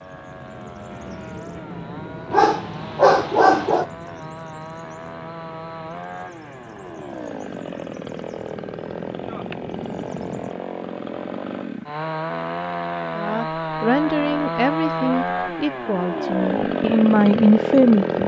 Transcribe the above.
Rendering everything equal to me in my infirmity.